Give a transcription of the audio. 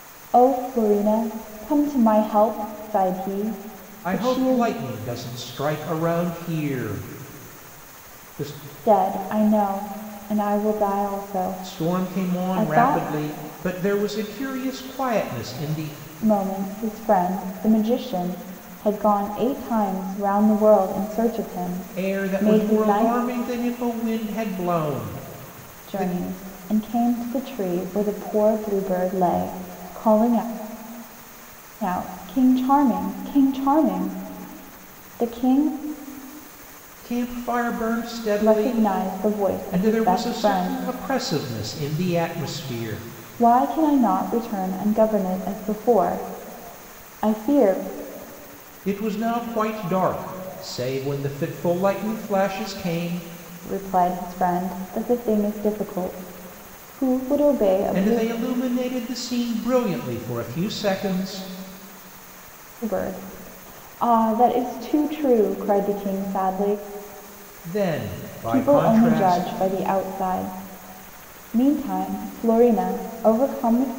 "Oh, Florina, come to my help," sighed he. "I hope lightning doesn't strike around here." "Dead, I know, and I will die also." The storm came on rapidly, but there was a curious quietness in the moment. His friend, the magician, had gone 8 times round the world in search of him. Air that was more alarming than if a wind had blown. Journeys, and came to the tree where the poor bluebird lay, calling out, "King Charming, King Charming!" The king campfire burned steadily, recognized the voice of his best friend. And there was a certain oppressiveness in the atmosphere. "Why can I not return and govern it as before? I fear." "It was now quite dark, save when the fitful lightning flashes came," replied his friend, "that the thing is difficult. Who would obey a And they illuminated the scene brilliantly for a few seconds. Bird. "Ah, that is too true," cried the king sadly. Then, by people contrast, only judge by the outside. Meantime, Florina, overcome with